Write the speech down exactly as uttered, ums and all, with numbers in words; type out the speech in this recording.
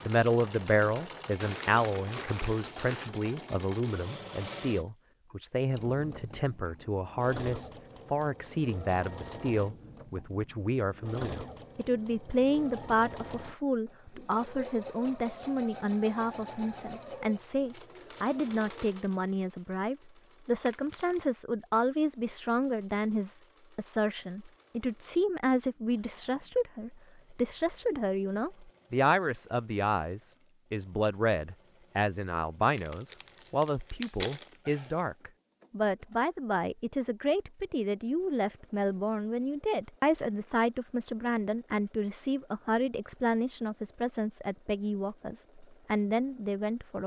The metal of the barrel is an alloy composed principally of aluminum and steel, which they have learned to temper to a hardness far exceeding that of the steel with which we are familiar. It would be playing the part of a fool to offer his own testimony on behalf of himself, and say, "I did not take the money as a bribe." The circumstances would always be stronger than his assertion. It would seem as if we distrusted her, distrusted her, you know. The iris of the eyes is blood red, as in albinos, while the pupil is dark. But, by the by, it is a great pity that you left Melbourne when you did. Surprised at the sight of Mister Brandon, and to receive a hurried explanation of his presence at Peggy Walker's. And then they went for a